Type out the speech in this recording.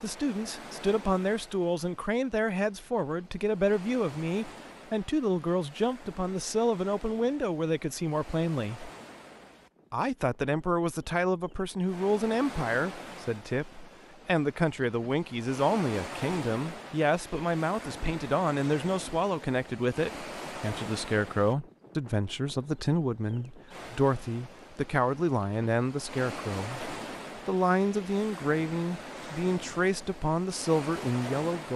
The students stood upon their stools and craned their heads forward to get a better view of me, and 2 little girls jumped upon the sill of an open window where they could see more plainly. "I thought that emperor was the title of a person who rules an empire," said Tip. "And the country of the Winkies is only a kingdom." "Yes, but my mouth is painted on, and there's no swallow connected with it," answered the Scarecrow. Adventures of the Tin Woodman, Dorothy, the Cowardly Lion, and the Scarecrow. The lines of the engraving being traced upon the silver in yellow gold.